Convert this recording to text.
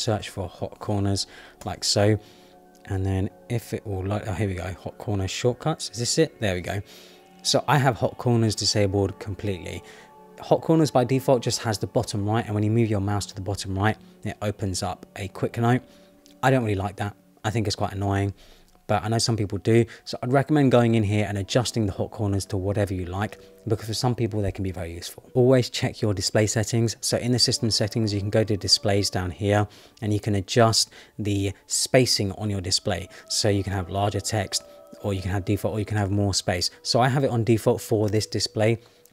search for hot corners like so, and then if it will like, oh, here we go, hot corner shortcuts. Is this it? There we go. So I have hot corners disabled completely. Hot corners by default just has the bottom right, and when you move your mouse to the bottom right, it opens up a quick note. I don't really like that. I think it's quite annoying, but I know some people do. So I'd recommend going in here and adjusting the hot corners to whatever you like, because for some people they can be very useful. Always check your display settings. So in the system settings, you can go to displays down here and you can adjust the spacing on your display. So you can have larger text, or you can have default, or you can have more space. So I have it on default for this display,